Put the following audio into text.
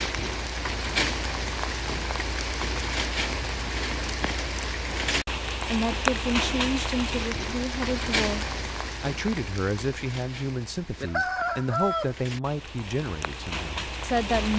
And that kid's been changed into the three-headed dwarf. I treated her as if she had human sympathies, in the hope that they might be generated somehow. Said that